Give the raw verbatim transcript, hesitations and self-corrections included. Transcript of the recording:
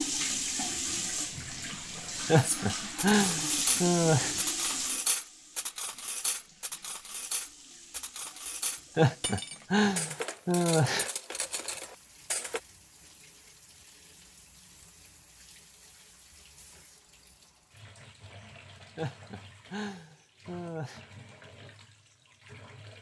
(no speech)